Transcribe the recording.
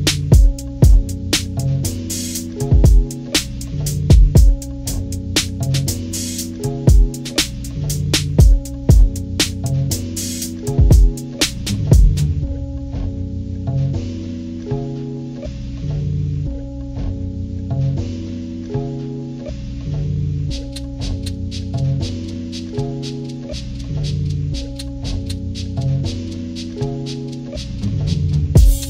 (no speech)